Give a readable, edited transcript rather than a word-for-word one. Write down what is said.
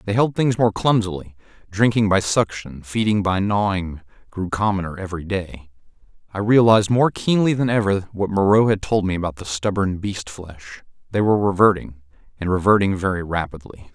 They held things more clumsily. Drinking by suction, feeding by gnawing grew commoner every day. I realized more keenly than ever what Moreau had told me about the stubborn beast flesh. They were reverting, and reverting very rapidly.